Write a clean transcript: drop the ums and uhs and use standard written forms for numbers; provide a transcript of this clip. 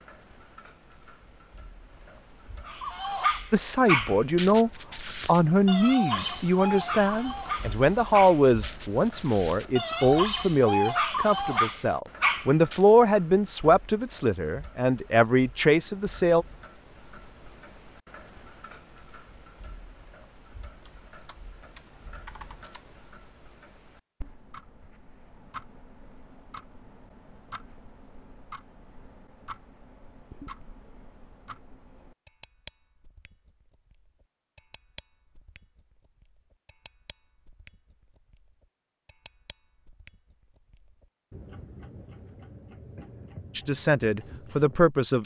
The sideboard, on her knees, you understand? And when the hall was once more its old, familiar, comfortable self, when the floor had been swept of its litter, and every trace of the sail descended for the purpose of